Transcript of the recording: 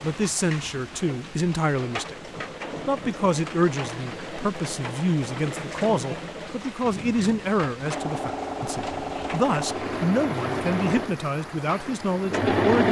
But this censure, too, is entirely mistaken. Not because it urges the purposive views against the causal, but because it is in error as to the fact itself. Thus, no one can be hypnotized without his knowledge or